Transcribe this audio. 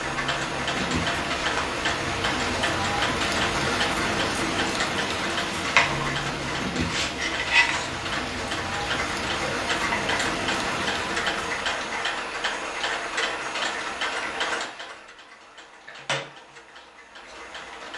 (no speech)